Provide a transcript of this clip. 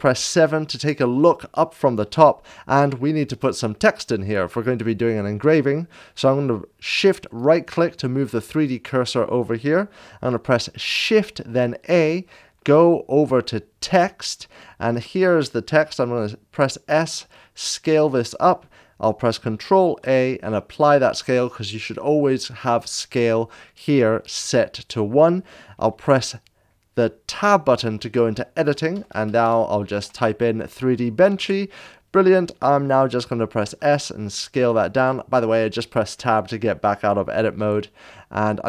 press 7 to take a look up from the top, and we need to put some text in here if we're going to be doing an engraving. So I'm going to shift right click to move the 3D cursor over here. I'm going to press shift then A, go over to text, and here's the text. I'm going to press S, scale this up. I'll press Control A and apply that scale, because you should always have scale here set to 1. I'll press the tab button to go into editing, and now I'll just type in 3D Benchy. Brilliant. I'm now just going to press S and scale that down. By the way, I just pressed tab to get back out of edit mode, and